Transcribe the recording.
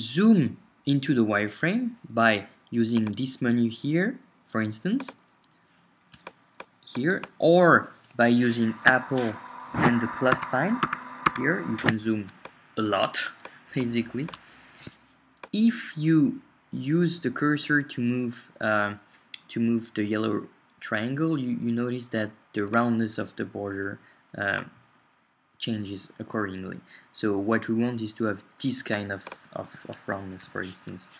zoom into the wireframe by using this menu here, for instance, here, or by using Apple and the plus sign here. You can zoom a lot, basically. If you use the cursor to move the yellow triangle, you notice that the roundness of the border changes accordingly. So what we want is to have this kind of roundness, for instance.